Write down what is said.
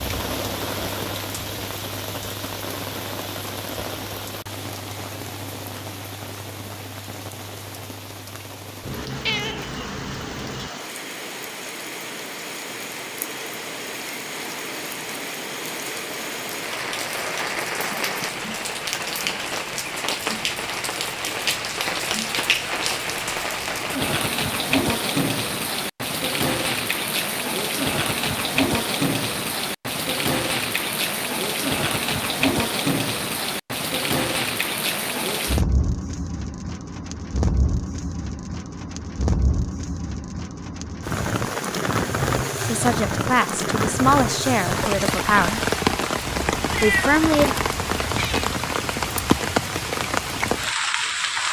Subject class to the smallest share of political power. We firmly